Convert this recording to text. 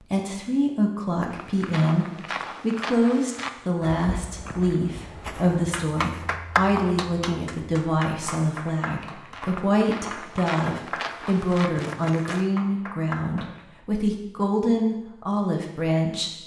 At 3:00 p.m., we closed the last leaf of the store, idly looking at the device on the flag, a white dove embroidered on a green ground with a golden olive branch